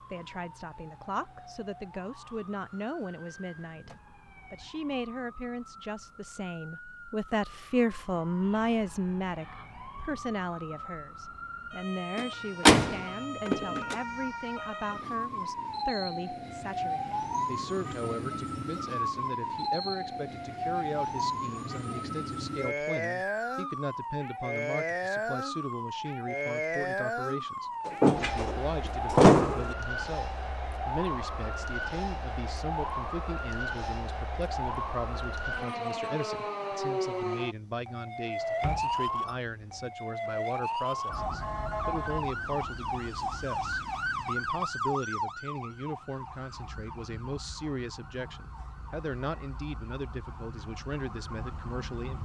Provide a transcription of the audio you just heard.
They had tried stopping the clock so that the ghost would not know when it was midnight, but she made her appearance just the same, with that fearful, miasmatic personality of hers. And there she would stand until everything about her was thoroughly saturated. They served, however, to convince Edison that if he ever expected to carry out his schemes on the extensive scale planned, he could not depend upon the market to supply suitable machinery for important operations. He would be obliged to develop and build it himself. In many respects, the attainment of these somewhat conflicting ends was the most perplexing of the problems which confronted Mr. Edison. Attempts have been made in bygone days to concentrate the iron in such ores by water processes, but with only a partial degree of success. The impossibility of obtaining a uniform concentrate was a most serious objection. Had there not indeed been other difficulties which rendered this method commercially